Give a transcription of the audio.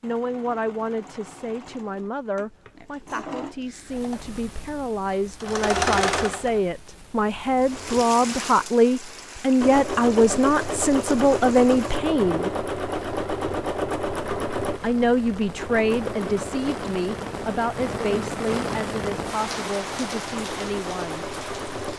Knowing what I wanted to say to my mother, my faculties seemed to be paralyzed when I tried to say it. My head throbbed hotly, and yet I was not sensible of any pain. I know you betrayed and deceived me about as basely as it is possible to deceive anyone.